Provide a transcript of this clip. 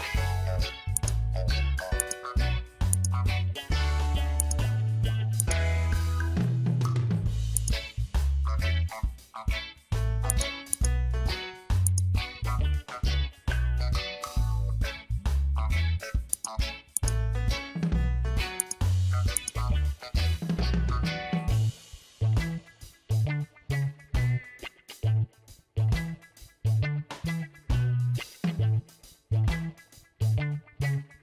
(no speech)